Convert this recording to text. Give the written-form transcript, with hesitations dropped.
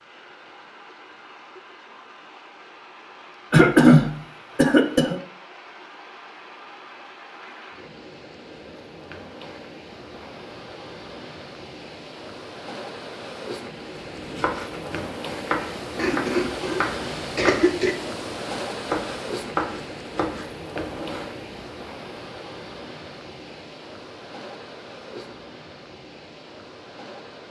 (no speech)